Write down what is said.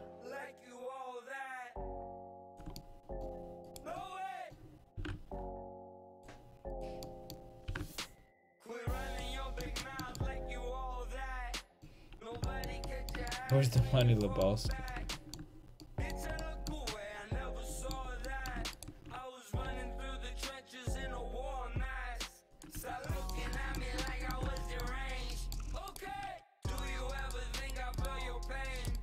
like you all that. No way! Quit running your big mouth like you all that. Nobody catch your ass. Where's the money, Lebowski? Bitch, I look away, I never saw that. I was running through the trenches in a war mask. Stop looking at me like I was deranged. Okay, do you ever think I feel your pain?